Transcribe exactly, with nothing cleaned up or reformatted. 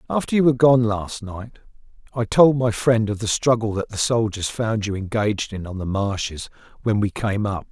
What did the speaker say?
After you were gone last night, I told my friend of the struggle that the soldiers found you engaged in on the marshes when we came up.